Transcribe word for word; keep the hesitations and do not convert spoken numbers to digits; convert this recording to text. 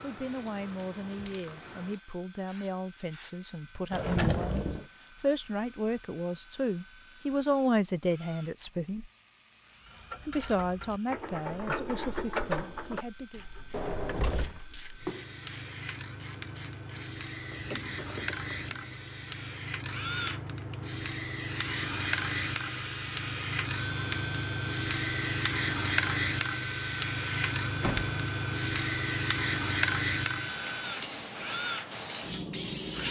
We'd been away more than a year, and we'd pulled down the old fences and put up new ones. First-rate work it was, too. He was always a dead hand at splitting. And besides, on that day, as it was the fifteenth, he had to get...